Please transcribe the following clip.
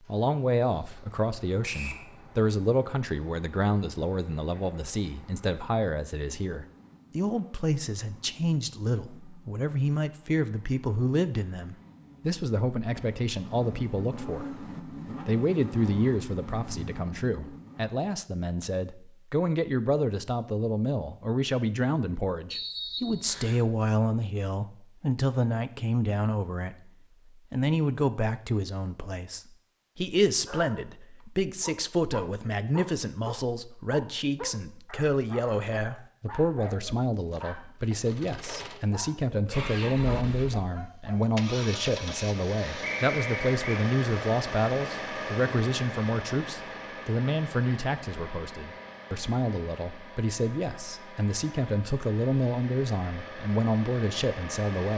A long way off, across the ocean, there is a little country where the ground is lower than the level of the sea, instead of higher as it is here. The old places had changed little, whatever he might fear of the people who lived in them. This was the hope and expectation all the people looked for. They waited through the years for the prophecy to come true. At last the men said, "Go and get your brother to stop the little mill, or we shall be drowned in porridge." He would stay a while on the hill, until the night came down over it, and then he would go back to his own place. "He is splendid. Big 6-footer with magnificent muscles, red cheeks, and curly yellow hair." The poor brother smiled a little, but he said yes, and the sea captain took the little mill under his arm and went on board his ship and sailed away. That was the place where the news of lost battles, the requisition for more troops, the demand for new taxes were posted. He smiled a little, but he said yes, and the sea captain took the little mill under his arm and went on board his ship and sailed away.